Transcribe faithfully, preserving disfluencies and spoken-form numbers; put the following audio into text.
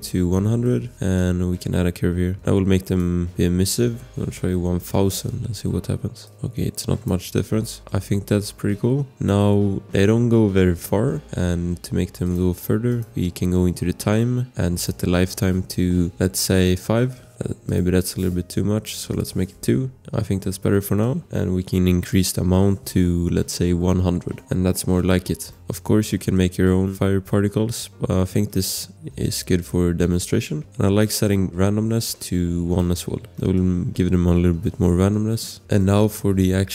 to one hundred, and we can add a curve here. That will make them be emissive. I'm gonna try one thousand and see what happens. Okay, it's not much difference. I think that's pretty cool. Now they don't go very far, and to make them go further, we can go into the time and set the lifetime to, let's say, five. Uh, maybe that's a little bit too much, so let's make it two. I think that's better for now, and we can increase the amount to, let's say, one hundred, and that's more like it. Of course, you can make your own fire particles, but I think this is good for demonstration. And I like setting randomness to one as well. That will give them a little bit more randomness. And now for the actual